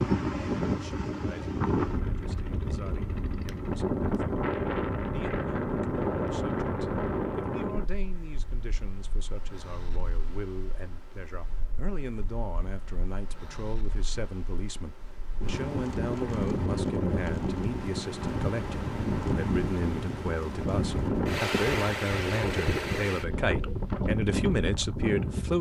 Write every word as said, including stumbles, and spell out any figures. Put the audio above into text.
These conditions for such as our royal will and pleasure. Early in the dawn, after a night's patrol with his seven policemen, Michel went down the road, musket in hand, to meet the assistant collector, who had ridden in to quell Tibasso. After, like a lantern, the tail of a kite, and in a few minutes appeared floating